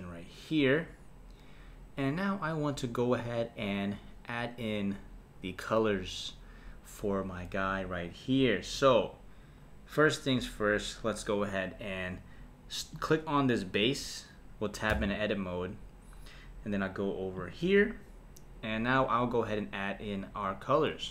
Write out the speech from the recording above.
right here. And now I want to go ahead and add in the colors for my guy right here. So first things first, let's go ahead and click on this base. We'll tab into edit mode, and then I'll go over here, and now I'll go ahead and add in our colors.